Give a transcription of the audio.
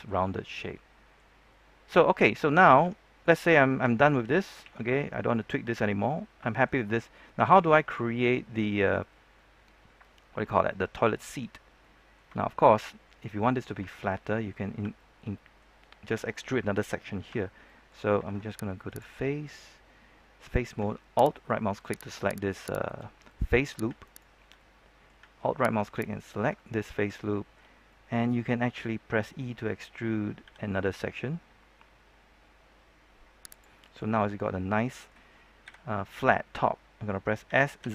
rounded shape. So okay, so now let's say I'm done with this. Okay, I don't want to tweak this anymore. I'm happy with this. Now how do I create the what do you call that, the toilet seat? Now of course, if you want this to be flatter, you can just extrude another section here. So I'm just going to go to face mode, Alt right mouse click to select this face loop, Alt right mouse click and select this face loop, and you can actually press E to extrude another section. So now it's got a nice flat top. I'm going to press S